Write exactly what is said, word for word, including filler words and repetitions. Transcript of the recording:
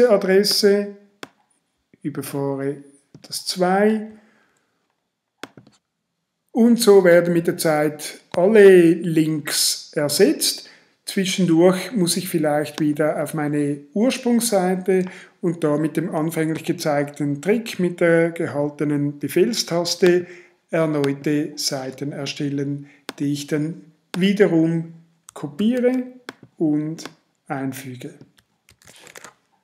Adresse, überfahre das zwei und so werden mit der Zeit alle Links ersetzt. Zwischendurch muss ich vielleicht wieder auf meine Ursprungsseite und da mit dem anfänglich gezeigten Trick mit der gehaltenen Befehlstaste erneute Seiten erstellen, die ich dann wiederum kopiere und einfüge.